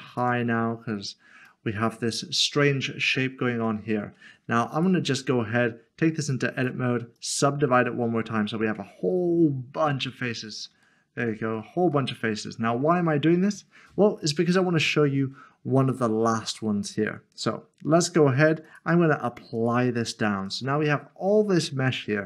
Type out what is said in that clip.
high now because we have this strange shape going on here. Now I'm going to just go ahead, take this into edit mode, subdivide it one more time so we have a whole bunch of faces. There you go, a whole bunch of faces. Now why am I doing this? Well, it's because I want to show you one of the last ones here. So let's go ahead. I'm going to apply this down. So now we have all this mesh here.